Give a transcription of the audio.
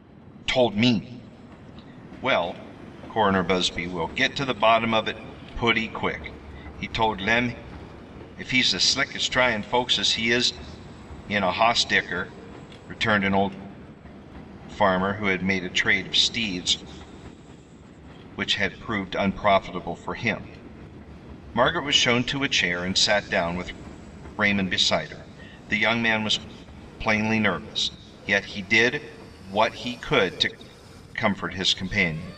told me. Well, Coroner Busby, we'll get to the bottom of it putty quick. He told Lem if he's as slick as tryin' folks as he is in a hoss dicker, returned an old farmer who had made a trade of steeds which had proved unprofitable for him. Margaret was shown to a chair and sat down with Raymond beside her. The young man was plainly nervous, yet he did what he could to comfort his companion.